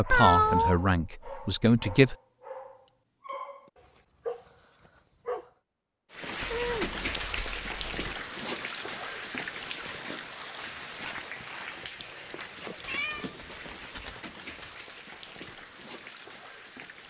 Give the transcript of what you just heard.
Pa and her rank was going to give